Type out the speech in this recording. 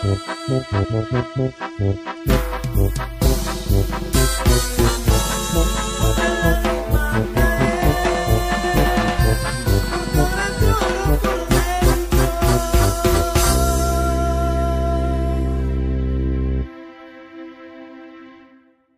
(no speech)